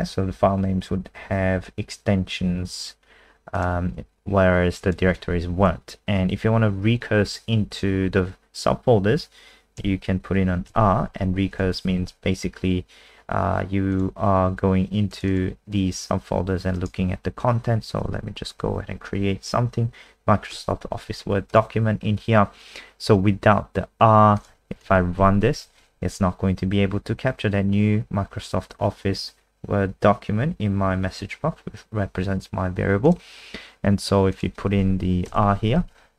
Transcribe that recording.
So the file names would have extensions, whereas the directories won't. And if you want to recurse into the subfolders, you can put in an R, and recurse means basically you are going into these subfolders and looking at the content. So let me just go ahead and create something, Microsoft Office Word document in here. So without the R, if I run this, it's not going to be able to capture that new Microsoft Office Word document in my message box, which represents my variable. And so if you put in the R here,